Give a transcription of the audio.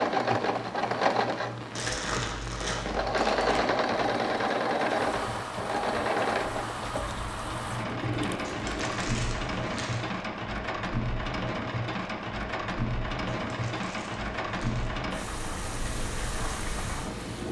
(no speech)